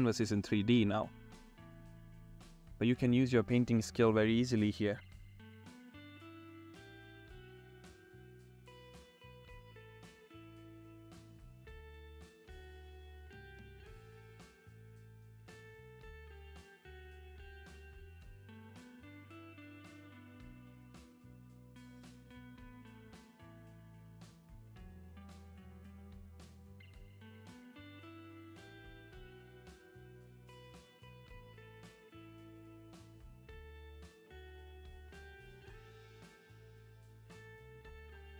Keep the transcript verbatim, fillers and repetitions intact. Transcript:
canvas is in three D now. But you can use your painting skill very easily here.